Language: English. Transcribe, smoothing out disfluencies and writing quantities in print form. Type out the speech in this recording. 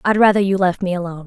I'd rather you left me alone.